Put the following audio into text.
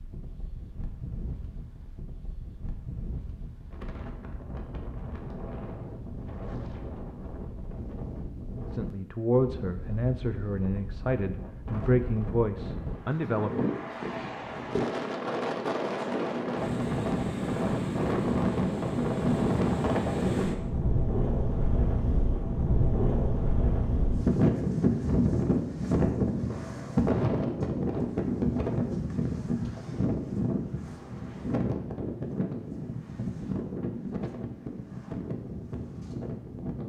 Towards her and answered her in an excited and breaking voice. Undeveloped.